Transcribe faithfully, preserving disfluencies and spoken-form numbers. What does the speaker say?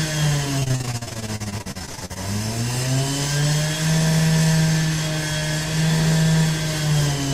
(no speech)